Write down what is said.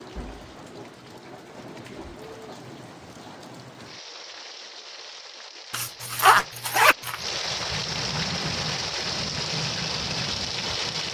(no speech)